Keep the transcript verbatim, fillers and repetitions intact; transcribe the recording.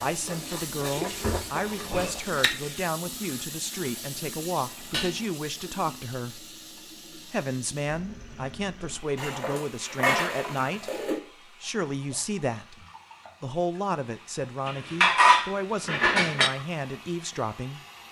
I sent for the girl. I request her to go down with you to the street and take a walk, because you wish to talk to her. Heavens, man, I can't persuade her to go with a stranger at night. Surely you see that. The whole lot of it, said Ronicky, though I wasn't playing my hand at eavesdropping.